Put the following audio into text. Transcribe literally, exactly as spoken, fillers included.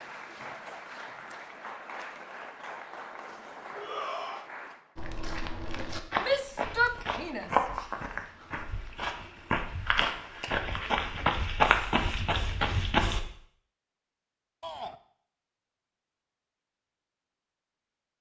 Mister Penis.